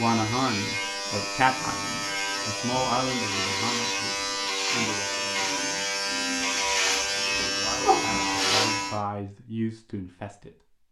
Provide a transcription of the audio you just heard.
Guanahan, or Cat Island, a small island of the Bahamas in the West Indies. Wildfires used to infest it.